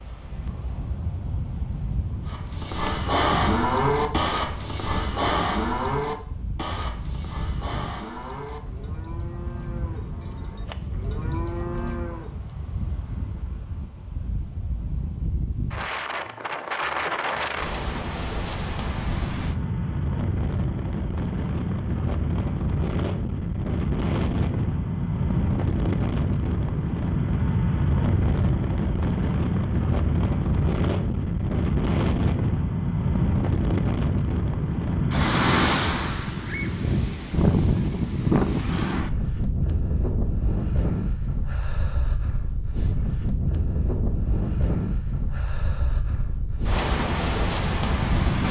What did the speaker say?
(no speech)